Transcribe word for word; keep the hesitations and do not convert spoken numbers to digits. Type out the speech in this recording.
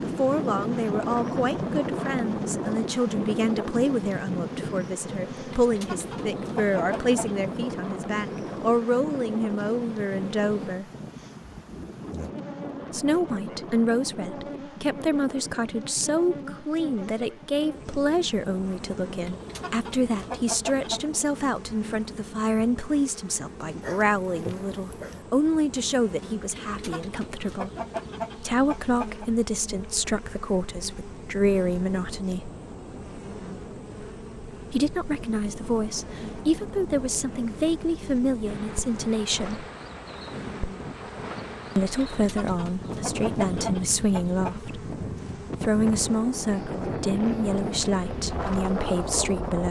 Before long, they were all quite good friends, and the children began to play with their unlooked-for visitor, pulling his thick fur or placing their feet on his back, or rolling him over and over. Snow White and Rose Red kept their mother's cottage so clean that it gave pleasure only to look in. After that, he stretched himself out in front of the fire and pleased himself by growling a little, only to show that he was happy and comfortable. Tower clock in the distance struck the quarters with dreary monotony. He did not recognize the voice, even though there was something vaguely familiar in its intonation. A little further on, a street lantern was swinging aloft, throwing a small circle of dim, yellowish light on the unpaved street below.